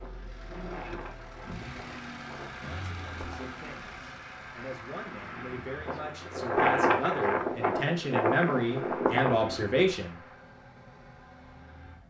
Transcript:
And as one man may very much surpass another in attention and memory and observation,